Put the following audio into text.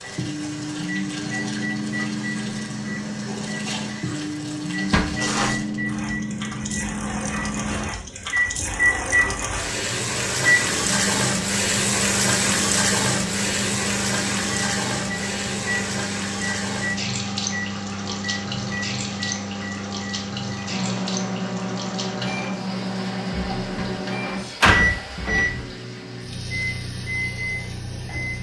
(no speech)